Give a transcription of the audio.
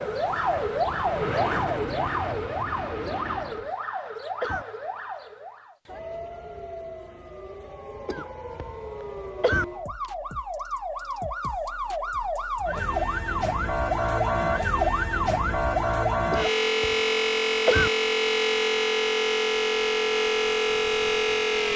(no speech)